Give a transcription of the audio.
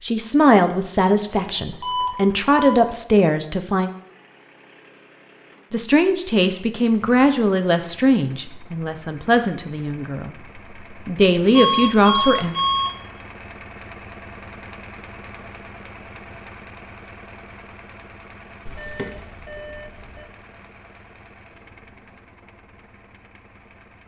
She smiled with satisfaction and trotted upstairs to find... The strange taste became gradually less strange and less unpleasant to the young girl. Daily, a few drops were empty.